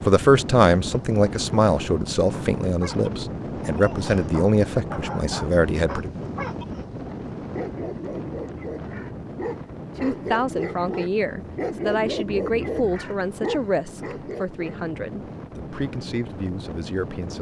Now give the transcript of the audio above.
For the first time, something like a smile showed itself faintly on his lips, and represented the only effect which my severity had produced. 2,000 francs a year, so that I should be a great fool to run such a risk for 300. The preconceived views of his European